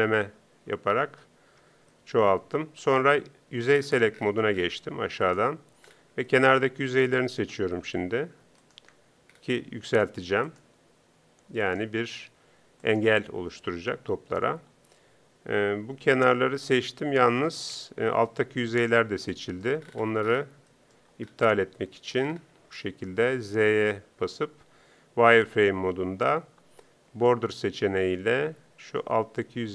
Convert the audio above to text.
yaparak çoğalttım. Sonra yüzey select moduna geçtim aşağıdan. Ve kenardaki yüzeylerini seçiyorum şimdi. Ki yükselteceğim. Yani bir engel oluşturacak toplara. Bu kenarları seçtim. Yalnız alttaki yüzeyler de seçildi. Onları iptal etmek için bu şekilde Z'ye basıp wireframe modunda border seçeneğiyle şu alttaki yüzey